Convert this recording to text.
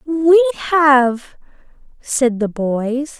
"We have," said the boys.